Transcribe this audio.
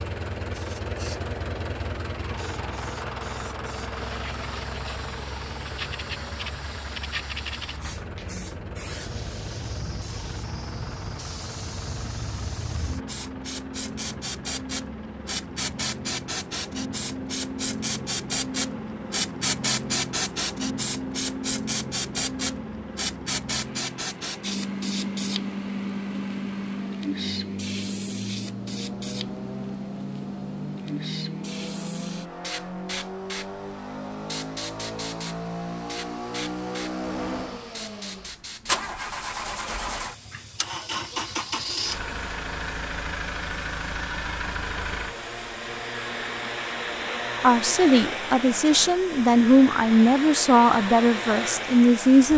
Our city, a position than whom I never saw a better versed in the season